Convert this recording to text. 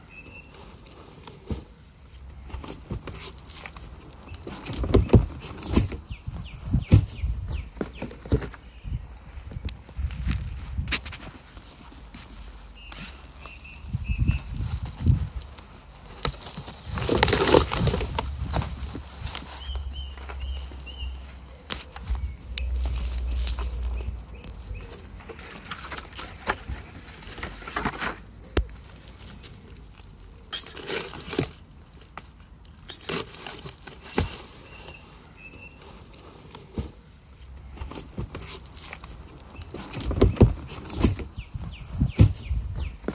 (no speech)